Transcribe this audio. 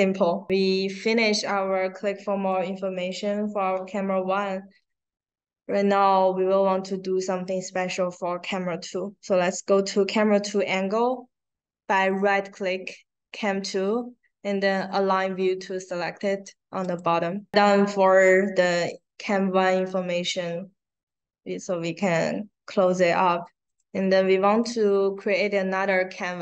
simple. We finish our click for more information for our camera 1. Right now, we will want to do something special for camera 2. So let's go to camera 2 angle by right-click cam 2 and then align view to selected on the bottom. Done for the cam 1 information, so we can close it up. And then we want to create another canvas.